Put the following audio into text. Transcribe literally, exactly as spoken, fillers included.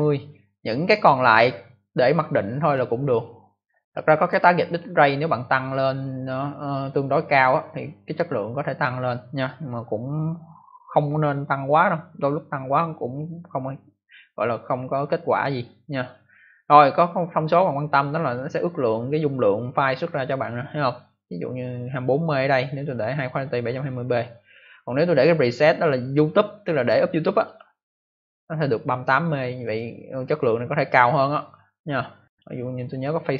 mươi. Những cái còn lại để mặc định thôi là cũng được. Thật ra có cái target bit rate nếu bạn tăng lên uh, tương đối cao á, thì cái chất lượng có thể tăng lên nha, mà cũng không nên tăng quá đâu, đôi lúc tăng quá cũng không gọi là không có kết quả gì nha. Rồi có thông số bạn quan tâm đó là nó sẽ ước lượng cái dung lượng file xuất ra cho bạn rồi, thấy không? Ví dụ như hai mươi bốn mê ở đây, nếu tôi để high quality bảy trăm hai mươi p. Còn nếu tôi để cái preset đó là YouTube, tức là để up YouTube á, nó sẽ được ba mươi tám mê, như vậy chất lượng này có thể cao hơn á nha. Ví dụ như tôi nhớ có face